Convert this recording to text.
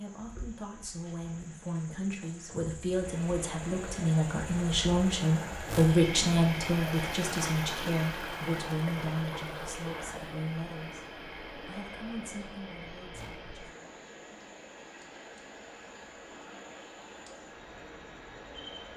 I have often thought so when in foreign countries where the fields and woods have looked to me like our English lonesome, with rich land tilled with just as much care, woods rolling down the gentle slopes of green meadows. I have come and seen them by the roadside.